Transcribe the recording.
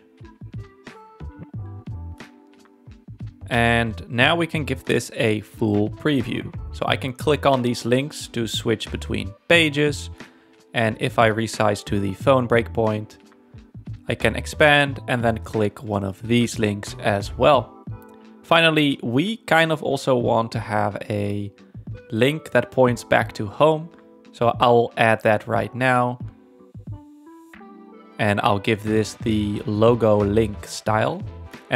And now we can give this a full preview. So I can click on these links to switch between pages. And if I resize to the phone breakpoint, I can expand and then click one of these links as well. Finally, we kind of also want to have a link that points back to home. So I'll add that right now. And I'll give this the logo link style.